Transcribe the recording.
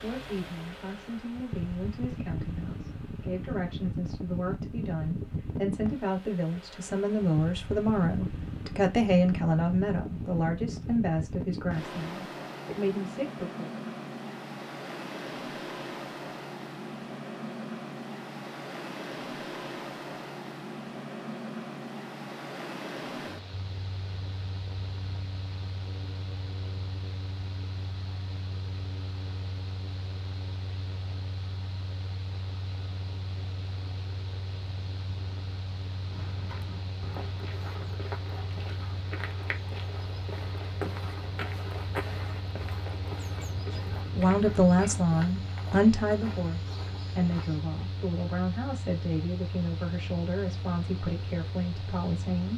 Towards evening, Constantine the king went to his counting house, gave directions as to the work to be done, then sent about the village to summon the mowers for the morrow, to cut the hay in Kalanov meadow, the largest and best of his grassland. It made him sick for cold. Wound up the last line, untied the horse, and they drove off. The little brown house, said Davy, looking over her shoulder as Phronsie put it carefully into Polly's hand.